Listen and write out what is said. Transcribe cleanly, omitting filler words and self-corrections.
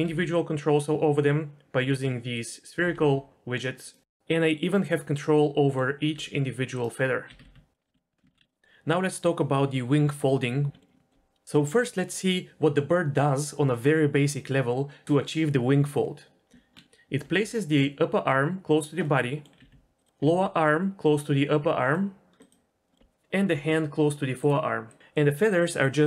individual controls over them by using these spherical widgets, and I even have control over each individual feather. Now let's talk about the wing folding. So first let's see what the bird does on a very basic level to achieve the wing fold. It places the upper arm close to the body, lower arm close to the upper arm, and the hand close to the forearm. And the feathers are just